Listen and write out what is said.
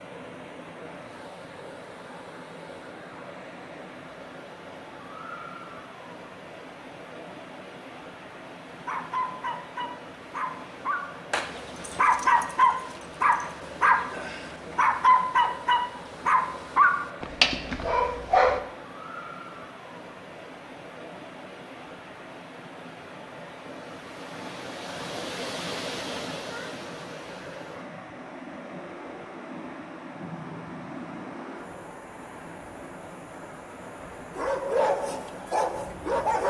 (no speech)